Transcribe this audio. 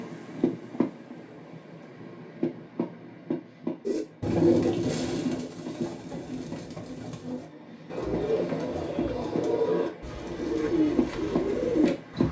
(no speech)